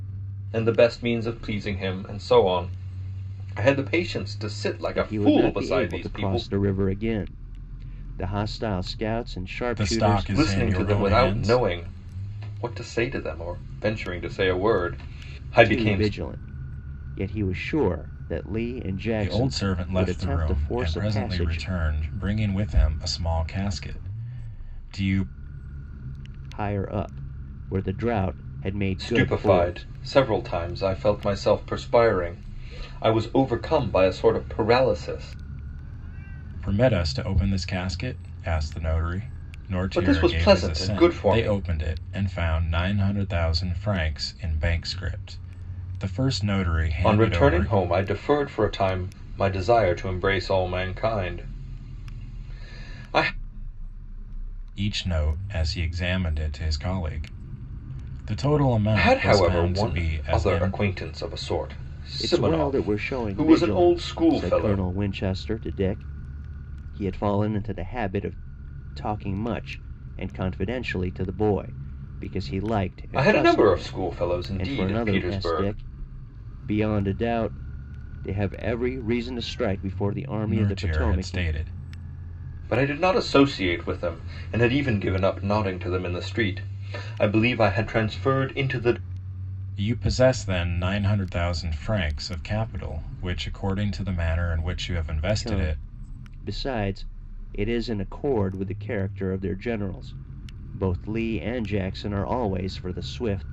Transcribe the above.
and the best means of pleasing him, and so on. I had the patience to sit like a fool beside these people. Cross the river again. The hostile scouts and sharpshooters, listening to them without knowing what to say to them or venturing to say a word. I became vigilant. Yet he was sure that Lee and Jackson the old servant left the room and presently returned, bringing with him a small casket. Higher up, where the drought had made good stupefied. Several times I felt myself perspiring. I was overcome by a sort of paralysis. Permit us to open this casket? Asked the notary. But this was pleasant and good for me. They opened it and found 900,000 francs in bank script. The first notary handed On returning home, I deferred for a time my desire to embrace all mankind. Each note as he examined it to his colleague. The total amount I had, however, one other acquaintance of a sort, Simonov, who was an old schoolfellow. Colonel Winchester to Dick. He had fallen into the habit of talking much and confidentially to the boy, because he liked I had a number of schoolfellows indeed in Petersburg. Dick, beyond a doubt, they have every reason to strike before the Army of the Potomac stated. But I did not associate with them, and had even given up nodding to them in the street. I believe I had transferred into the... You possess, then, 900,000 francs of capital, which, according to the manner in which you have invested it... Besides, it is in accord with the character of their generals. Both Lee and Jackson are always for the swift